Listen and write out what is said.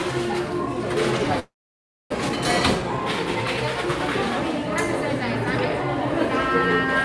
(no speech)